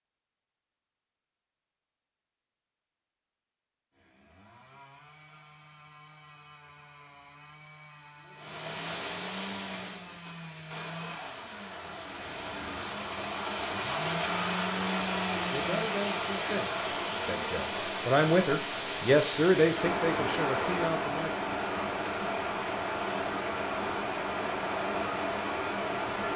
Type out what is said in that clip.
But I'm with her. Yes, sir, they think they can shove a clean off the mark.